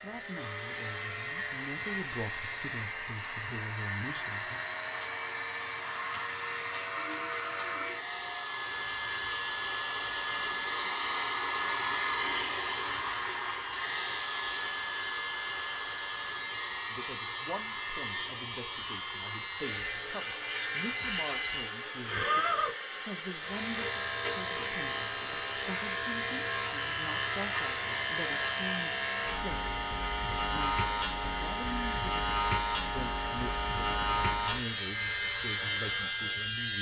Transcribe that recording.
Right now, whenever you drop a city of trees to hear your mission, because at one point of investigation I had failed to cover, Mr. Marconi here in the city has the wonderful potential that would convince you not to let it seem pleasant. Now, that individual, don't miss what it is, neighbors, there's a legend to their movie.